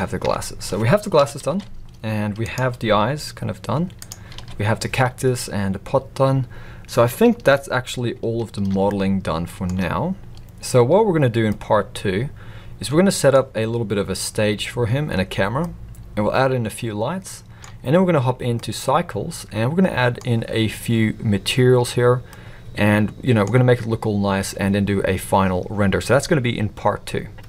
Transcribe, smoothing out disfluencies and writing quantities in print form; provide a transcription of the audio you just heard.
have the glasses. So we have the glasses done, and we have the eyes kind of done. We have the cactus and the pot done. So I think that's actually all of the modeling done for now. So what we're going to do in part 2 is we're going to set up a little bit of a stage for him and a camera, and we'll add in a few lights, and then we're going to hop into cycles, and we're going to add in a few materials here, and we're going to make it look all nice and then do a final render. So that's going to be in part 2.